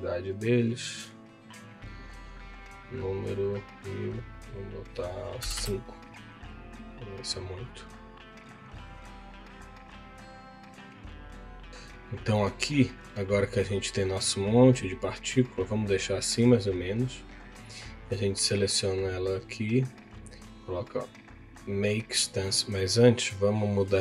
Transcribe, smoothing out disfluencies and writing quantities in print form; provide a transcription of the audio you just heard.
Idade deles. Número 1000. Vou botar 5. Isso é muito. Então aqui, agora que a gente tem nosso monte de partícula, vamos deixar assim mais ou menos. A gente seleciona ela aqui. Coloca Make Stance. Mas antes, vamos mudar